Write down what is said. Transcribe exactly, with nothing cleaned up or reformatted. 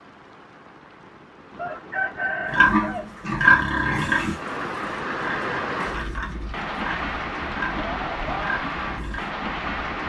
(no speech)